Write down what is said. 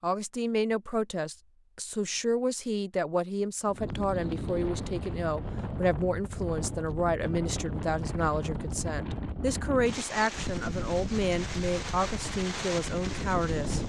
Augustine made no protest, so sure was he that what he himself had taught him before he was taken ill would have more influence than a rite administered without his knowledge or consent. This courageous action of an old man made Augustine feel his own cowardice.